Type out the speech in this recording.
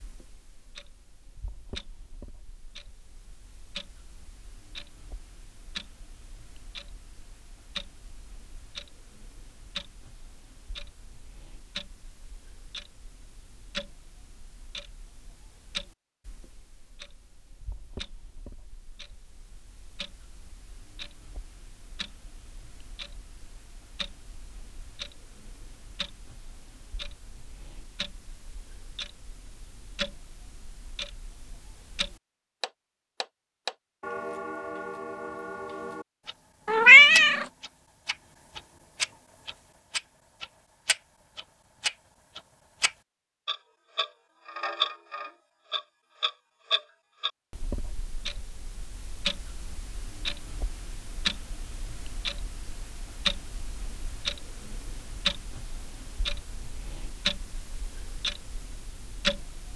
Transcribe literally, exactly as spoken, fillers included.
(no speech)